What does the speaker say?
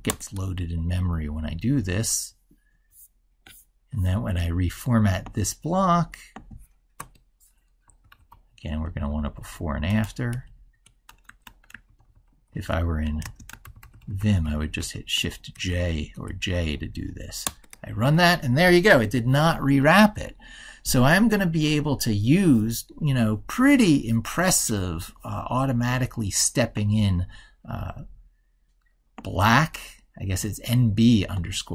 gets loaded in memory when I do this. And then when I reformat this block, again, we're going to want a before and after. If I were in Vim, I would just hit Shift J or J to do this. I run that, and there you go. It did not rewrap it. So I'm going to be able to use, pretty impressive automatically stepping in black. I guess it's NB_.